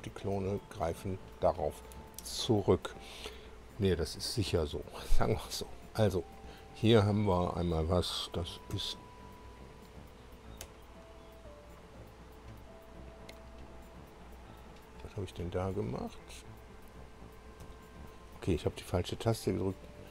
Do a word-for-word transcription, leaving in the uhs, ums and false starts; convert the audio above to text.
Die Klone greifen darauf zurück. Ne, das ist sicher so. Sagen wir es so. Also, hier haben wir einmal was, das ist was habe ich denn da gemacht? Okay, ich habe die falsche Taste gedrückt.